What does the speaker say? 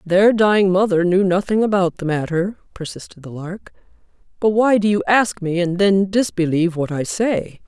"Their dying mother knew nothing about the matter," persisted the Lark. "But why do you ask me and then disbelieve what I say?"